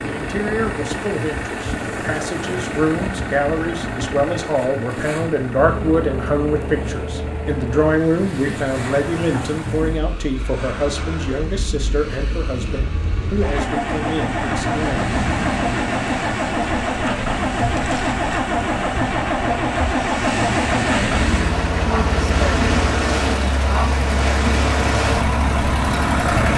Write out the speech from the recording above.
interior was full of interest. Passages, rooms, galleries, as well as hall were paneled in dark wood and hung with pictures. In the drawing room, we found Lady Linton pouring out tea for her husband's youngest sister and her husband, who, as we came in, was